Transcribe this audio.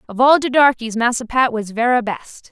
Of all the darkies, Massa Pat was vera best.